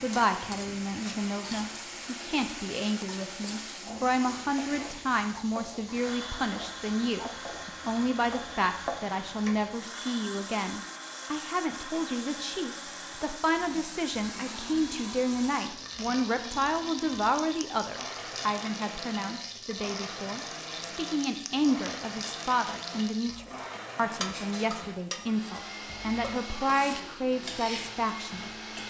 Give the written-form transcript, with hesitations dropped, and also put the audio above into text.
Goodbye, Caterina Ivanovna. You can't be angry with me, for I'm 100 times more severely punished than you, only by the fact that I shall never see you again. I haven't told you the final decision I came to during the night. One reptile will devour the other, Ivan had pronounced the day before, speaking in anger of his father and Dmitri, heartened from yesterday's insult, and that her pride craved satisfaction.